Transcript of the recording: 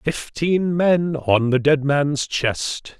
15 men on the dead man's chest.